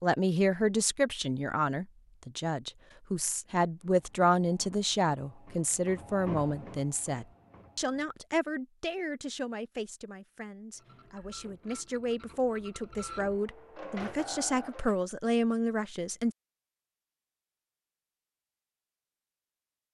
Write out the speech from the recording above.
Let me hear her description, Your Honor. The judge, who had withdrawn into the shadow, considered for a moment, then said, "Shall not ever dare to show my face to my friends. I wish you had missed your way before you took this road." Then he fetched a sack of pearls that lay among the rushes, and